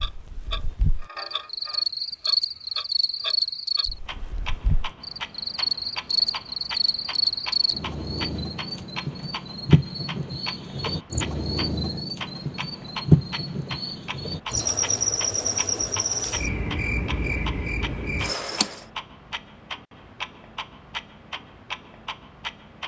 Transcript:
(no speech)